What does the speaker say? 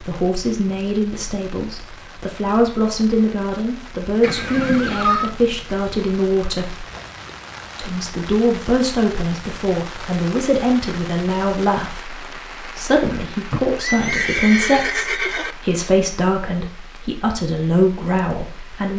The horses neighed in the stables, the flowers blossomed in the garden, the birds flew in the air, the fish darted in the water. Thomas, the door burst open as before, and the wizard entered with a loud laugh. Suddenly he caught sight of the princess. His face darkened, he uttered a low growl, and